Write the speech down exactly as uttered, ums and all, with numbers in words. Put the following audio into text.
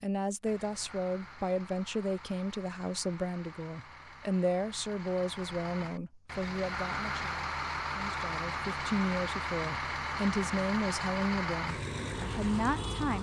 And as they thus rode, by adventure they came to the house of Brandegore, and there Sir Bors was well known, for he had gotten a child, King's daughter, fifteen years before, and his name was Helen le Blanc. I had not time